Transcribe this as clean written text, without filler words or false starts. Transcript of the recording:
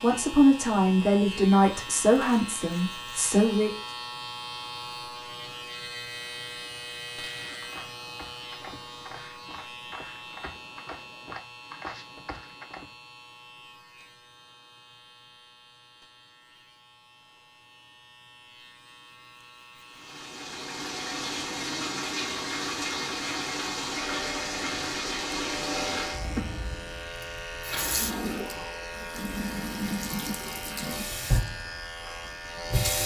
Once upon a time there lived a knight so handsome, so rich.